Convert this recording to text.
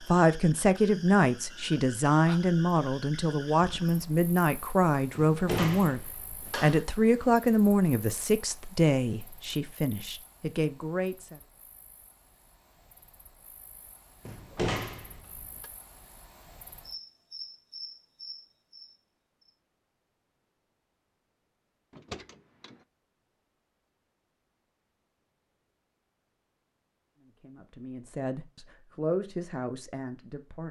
5 consecutive nights she designed and modeled until the watchman's midnight cry drove her from work, and at 3 o'clock in the morning of the 6th day, she finished. It gave great satisfaction. Came up to me and said, closed his house and departed.